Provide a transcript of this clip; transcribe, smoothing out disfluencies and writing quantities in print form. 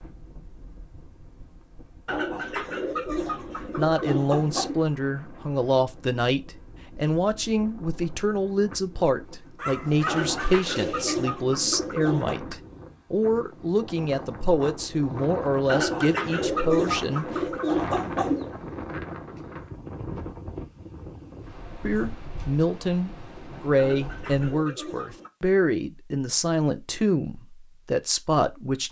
Not in lone splendor hung aloft the night, And watching with eternal lids apart, Like nature's patient sleepless eremite; Or looking at the poets who more or less Give each portion Milton, Gray, and Wordsworth, Buried in the silent tomb, that spot which